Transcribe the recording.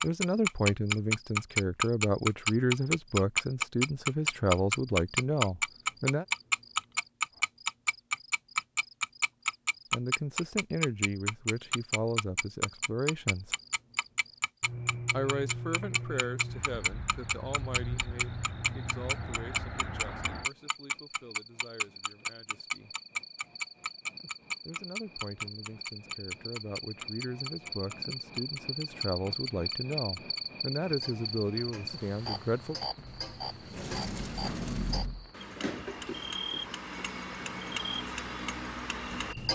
There's another point in Livingstone's character about which readers of his books and students of his travels would like to know, and the consistent energy with which he follows up his explorations. I raise fervent prayers to heaven that the Almighty may exalt the race of the just and mercifully fulfill the desires of your majesty. There's another point in Livingstone's character about which readers of his books and students of his travels would like to know, and that is his ability to withstand the dreadful